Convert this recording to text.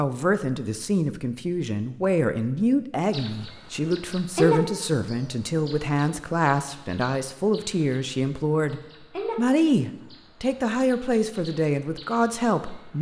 Alverth into the scene of confusion, where, in mute agony, she looked from servant to servant until, with hands clasped and eyes full of tears, she implored, "Marie, take the higher place for the day, and with God's help,